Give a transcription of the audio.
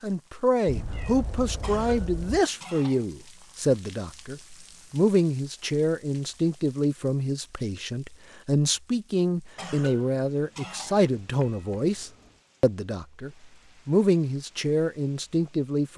"And pray, who prescribed this for you?" said the doctor, moving his chair instinctively from his patient, and speaking in a rather excited tone of voice.